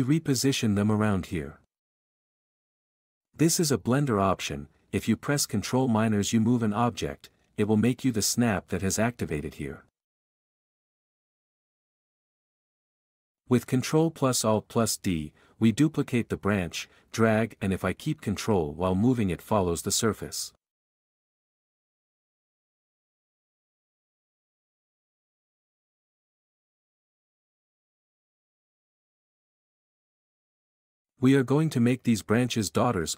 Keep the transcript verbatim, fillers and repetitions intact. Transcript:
reposition them around here. This is a blender option. If you press Control minus U move an object, it will make you the snap that has activated here. With Control plus Alt plus D, we duplicate the branch, drag, and if I keep Control while moving it follows the surface. We are going to make these branches daughters